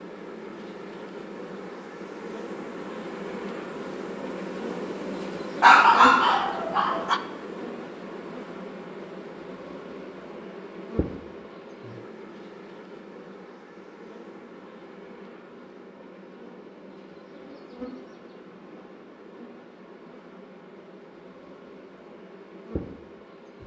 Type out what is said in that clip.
(no speech)